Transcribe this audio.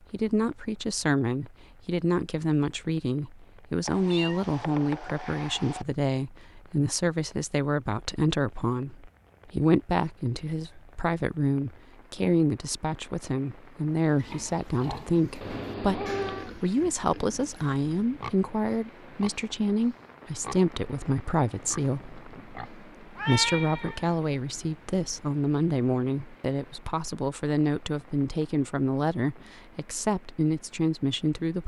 He did not preach a sermon. He did not give them much reading. It was only a little homely preparation for the day and the services they were about to enter upon. He went back into his private room, carrying the dispatch with him, and there he sat down to think. "But were you as helpless as I am?" inquired Mr. Channing. "I stamped it with my private seal." Mr. Robert Galloway received this on the Monday morning, that it was possible for the note to have been taken from the letter, except in its transmission through the